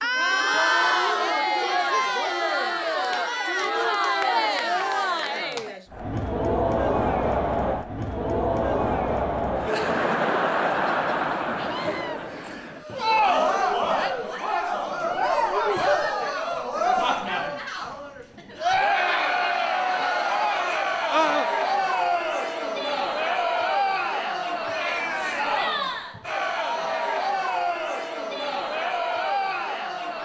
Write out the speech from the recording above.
(no speech)